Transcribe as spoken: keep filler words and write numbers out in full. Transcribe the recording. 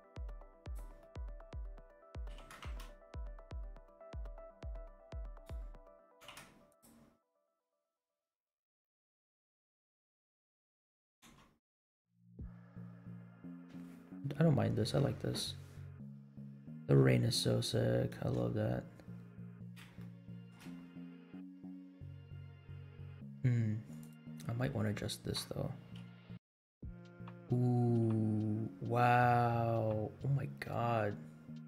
I don't mind this. I like this. The rain is so sick. I love that. Hmm. I might want to adjust this though. Ooh. Wow. Oh my god.